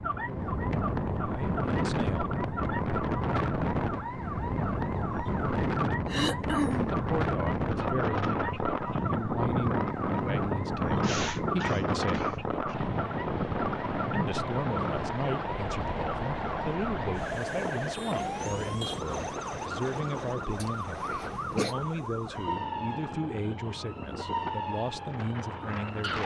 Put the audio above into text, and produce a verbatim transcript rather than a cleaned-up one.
Right, snail. The poor dog was very hungry, and whining and wagging his tail. He tried to say, "In the storm of last night," answered the dolphin, "the little boat was out in the swamp, or in the swirl, deserving of our pity and help. But only those who, either through age or sickness, had lost the means of earning their bread